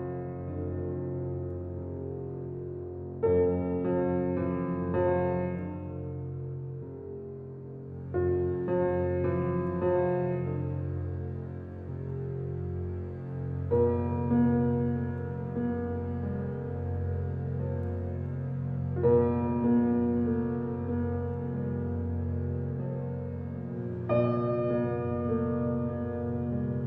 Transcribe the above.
(no speech)